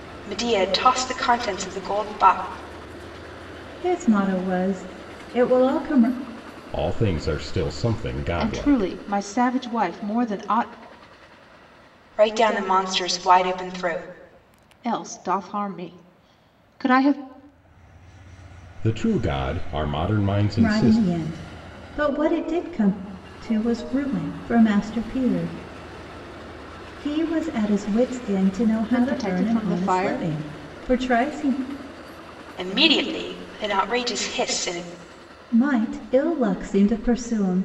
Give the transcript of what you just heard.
Medea had tossed the contents of the golden bottle. "It's not a was. It will all come." All things are still something godlike. "And truly, my savage wife more than aught right down the monster's wide-open throat else doth harm me. Could I have..." The true God, our modern minds insist. Right in the end. But what it did come to was ruin for Master Peter. He was at his wit's end to know how to earn an honest living. For tries he... Immediately, an outrageous hiss and might ill luck seemed to pursue him.